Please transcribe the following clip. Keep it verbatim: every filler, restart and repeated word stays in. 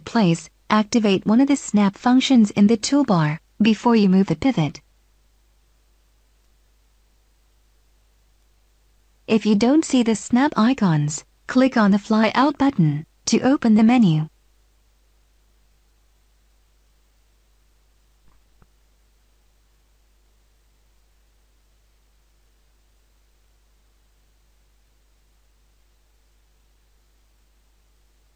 place, activate one of the snap functions in the toolbar before you move the pivot. If you don't see the snap icons, click on the Fly Out button to open the menu.